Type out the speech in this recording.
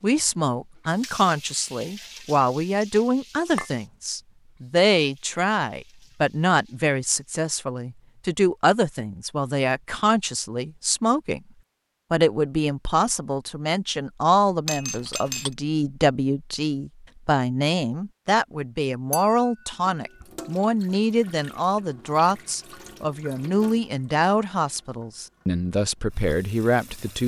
We smoke unconsciously while we are doing other things. They try, but not very successfully, to do other things while they are consciously smoking. But it would be impossible to mention all the members of the DWT by name. That would be a moral tonic, more needed than all the draughts of your newly endowed hospitals. And thus prepared, he wrapped the two